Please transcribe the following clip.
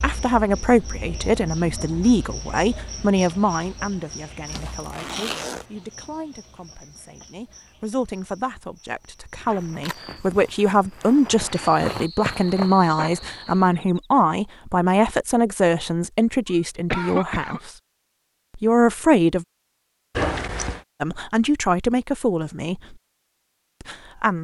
After having appropriated, in a most illegal way, money of mine and of Yevgeny Nikolaevich, you decline to compensate me, resorting for that object to calumny, with which you have unjustifiably blackened in my eyes a man whom I, by my efforts and exertions, introduced into your house. You are afraid of them, and you try to make a fool of me. And